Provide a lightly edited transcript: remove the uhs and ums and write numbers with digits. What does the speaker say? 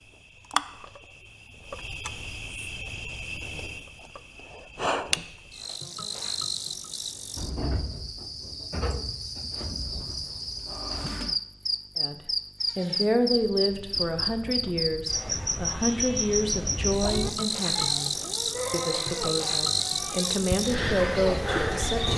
And there they lived for 100 years, 100 years of joy and happiness. Give this proposal, and commanded Filippo to accept